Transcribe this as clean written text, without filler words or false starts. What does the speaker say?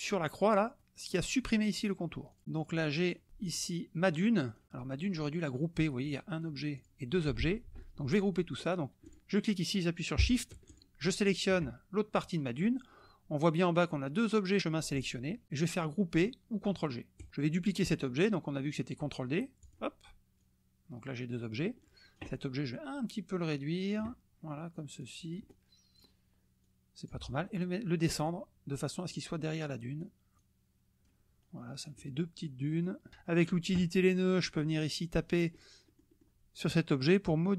sur la croix là, ce qui a supprimé ici le contour. Donc là j'ai ici ma dune. Alors ma dune j'aurais dû la grouper, vous voyez il y a un objet et deux objets. Donc je vais grouper tout ça, donc je clique ici, j'appuie sur Shift, je sélectionne l'autre partie de ma dune. On voit bien en bas qu'on a deux objets chemin sélectionnés. Et je vais faire grouper ou CTRL-G. Je vais dupliquer cet objet, donc on a vu que c'était CTRL-D. Hop. Donc là j'ai deux objets. Cet objet je vais un petit peu le réduire. Voilà, comme ceci. C'est pas trop mal. Et le descendre de façon à ce qu'il soit derrière la dune. Voilà, ça me fait deux petites dunes. Avec l'utilité les nœuds, je peux venir ici taper sur cet objet pour modifier